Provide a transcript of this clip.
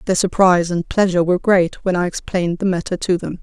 Their surprise and pleasure were great when I explained the matter to them.